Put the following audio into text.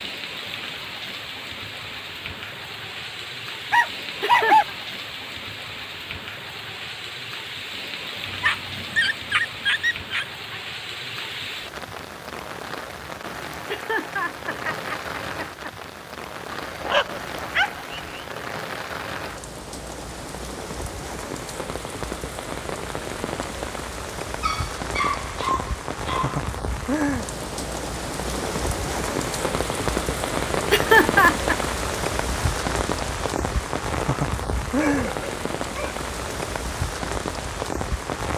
(no speech)